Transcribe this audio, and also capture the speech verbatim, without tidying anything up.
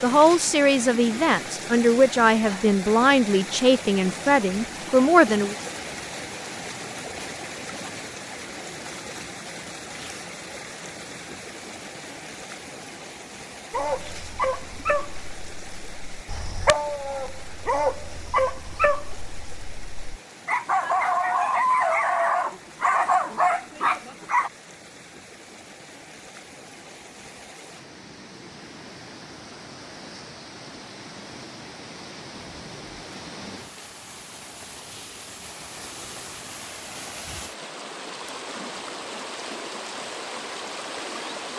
The whole series of events under which I have been blindly chafing and fretting for more than a week.